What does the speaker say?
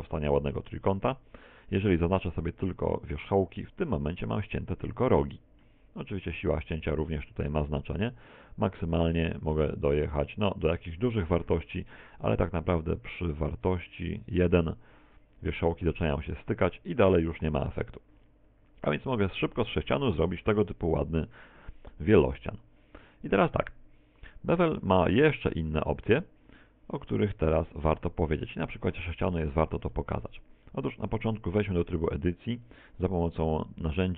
powstania ładnego trójkąta. Jeżeli zaznaczę sobie tylko wierzchołki, w tym momencie mam ścięte tylko rogi. Oczywiście siła ścięcia również tutaj ma znaczenie. Maksymalnie mogę dojechać do jakichś dużych wartości, ale tak naprawdę przy wartości 1 wierzchołki zaczynają się stykać i dalej już nie ma efektu. A więc mogę szybko z sześcianu zrobić tego typu ładny wielościan. I teraz tak, bevel ma jeszcze inne opcje, o których teraz warto powiedzieć. Na przykładzie sześcianu jest warto to pokazać. Otóż na początku wejdźmy do trybu edycji za pomocą narzędzi